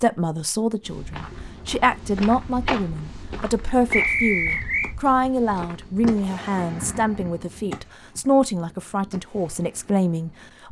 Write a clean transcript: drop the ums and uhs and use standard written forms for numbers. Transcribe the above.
stepmother saw the children, she acted not like a woman, but a perfect fury, crying aloud, wringing her hands, stamping with her feet, snorting like a frightened horse, and exclaiming,